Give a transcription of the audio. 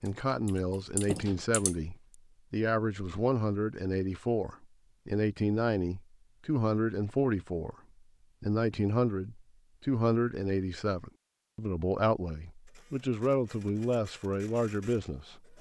in cotton mills in 1870. The average was 184. In 1890, 244. In 1900, 287. Profitable outlay, which is relatively less for a larger business.